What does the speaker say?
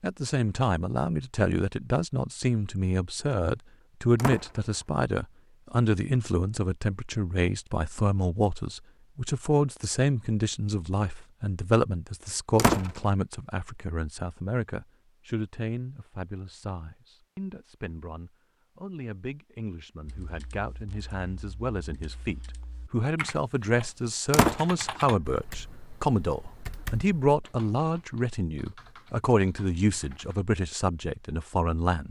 At the same time, allow me to tell you that it does not seem to me absurd to admit that a spider, under the influence of a temperature raised by thermal waters, which affords the same conditions of life and development as the scorching climates of Africa and South America, should attain a fabulous size. At Spinbronn, only a big Englishman who had gout in his hands as well as in his feet, who had himself addressed as Sir Thomas Hawerburch, Commodore, and he brought a large retinue, according to the usage of a British subject in a foreign land.